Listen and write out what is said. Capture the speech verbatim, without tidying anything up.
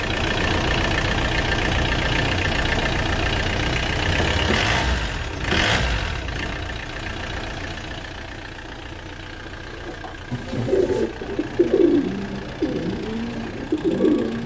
(no speech)